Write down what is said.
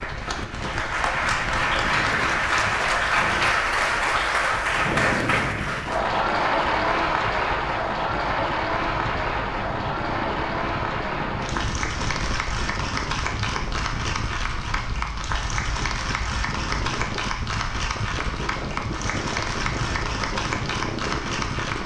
(no speech)